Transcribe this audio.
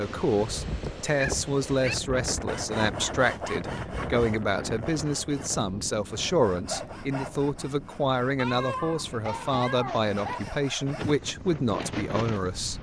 Of course, Tess was less restless and abstracted, going about her business with some self-assurance in the thought of acquiring another horse for her father by an occupation which would not be onerous.